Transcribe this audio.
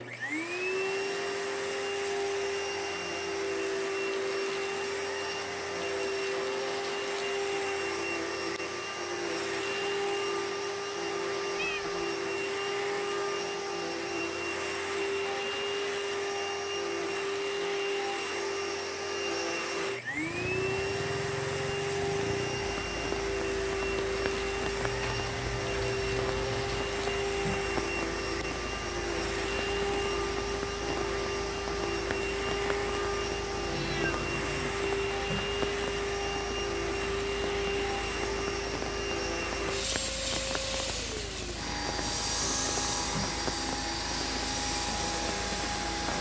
(no speech)